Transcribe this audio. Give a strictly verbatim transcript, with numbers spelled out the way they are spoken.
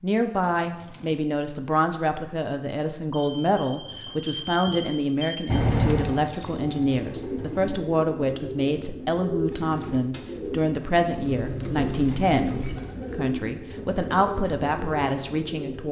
Nearby may be noticed a bronze replica of the Edison Gold Medal, which was founded in the American Institute of Electrical Engineers, the first award of which was made to Elihu Thomson during the present year, nineteen ten, country, with an output of apparatus reaching toward